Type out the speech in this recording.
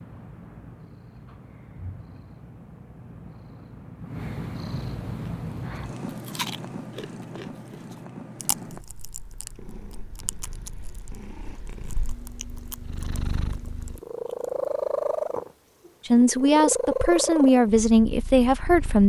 We ask the person we are visiting if they have heard from